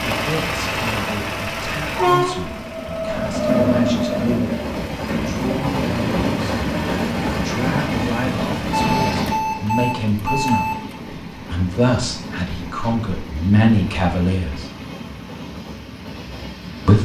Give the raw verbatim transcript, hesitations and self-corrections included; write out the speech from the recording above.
Effects include attack onto and casting magic over, control enemies, drag rivals, make him prisoner, and thus had he conquered many cavaliers.